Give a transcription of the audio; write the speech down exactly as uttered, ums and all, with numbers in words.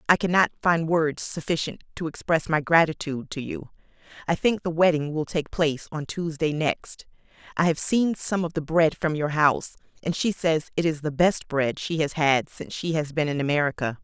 I cannot find words sufficient to express my gratitude to you. I think the wedding will take place on Tuesday next. I have seen some of the bread from your house, and she says it is the best bread she has had since she has been in America.